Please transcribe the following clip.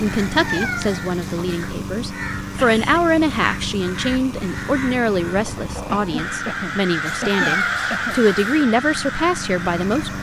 In Kentucky, says one of the leading papers, for an hour and a half she enchained an ordinarily restless audience, many were standing, to a degree never surpassed here by the most